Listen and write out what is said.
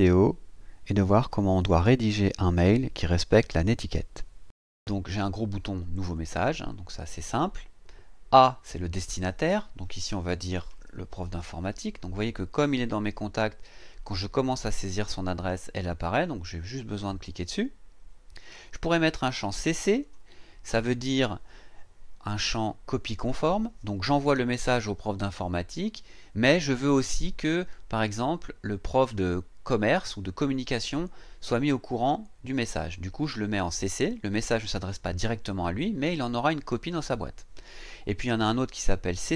vidéo et de voir comment on doit rédiger un mail qui respecte la netiquette. Donc j'ai un gros bouton nouveau message, donc ça c'est simple. A c'est le destinataire, donc ici on va dire le prof d'informatique. Donc vous voyez que comme il est dans mes contacts, quand je commence à saisir son adresse, elle apparaît, donc j'ai juste besoin de cliquer dessus. Je pourrais mettre un champ CC, ça veut dire un champ copie conforme, donc j'envoie le message au prof d'informatique, mais je veux aussi que, par exemple, le prof de commerce ou de communication soit mis au courant du message. Du coup, je le mets en CC, le message ne s'adresse pas directement à lui, mais il en aura une copie dans sa boîte. Et puis il y en a un autre qui s'appelle CC.